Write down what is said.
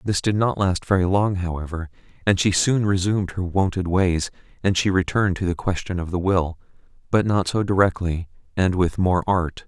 This did not last very long, however, and she soon resumed her wonted ways, and she returned to the question of the will, but not so directly, and with more art.